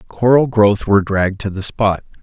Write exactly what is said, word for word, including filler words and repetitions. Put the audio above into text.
coral growth were dragged to the spot.